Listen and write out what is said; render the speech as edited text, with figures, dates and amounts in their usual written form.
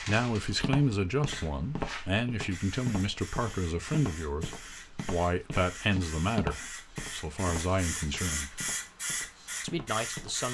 Now, if his claim is a just one, and if you can tell me Mr. Parker is a friend of yours, why, that ends the matter, so far as I am concerned. It's midnight, the sun